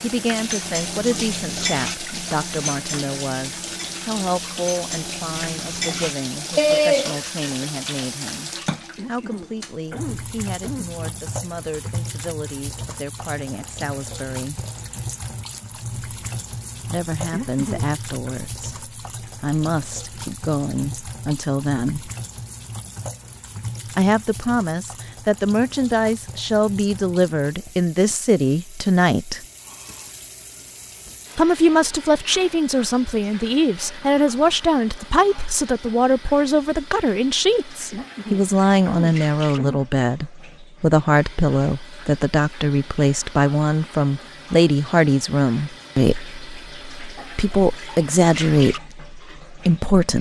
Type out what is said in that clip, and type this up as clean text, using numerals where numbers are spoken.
He began to think what a decent chap Dr. Martineau was, how helpful and fine and forgiving his professional training had made him, how completely he had ignored the smothered incivilities of their parting at Salisbury. Whatever happens afterwards, I must keep going until then. I have the promise that the merchandise shall be delivered in this city tonight. Some of you must have left shavings or something in the eaves, and it has washed down into the pipe so that the water pours over the gutter in sheets. He was lying on a narrow little bed, with a hard pillow that the doctor replaced by one from Lady Hardy's room. People exaggerate importance.